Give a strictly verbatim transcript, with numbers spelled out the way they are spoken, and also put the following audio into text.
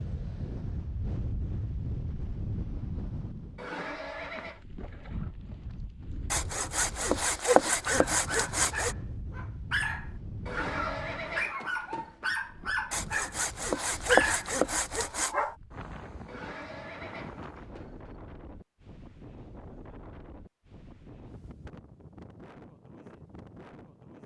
(no speech)